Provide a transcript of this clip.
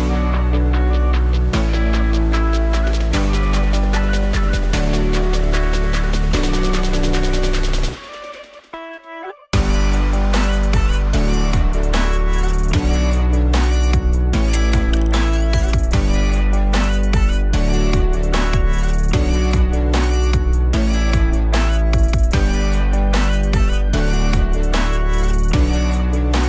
(no speech)